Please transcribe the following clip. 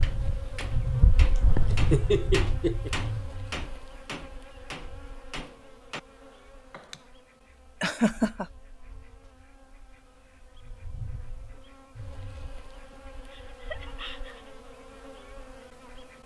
(no speech)